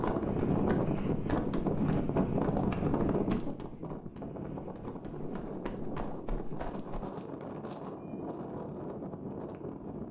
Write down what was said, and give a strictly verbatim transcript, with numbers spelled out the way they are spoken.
(no speech)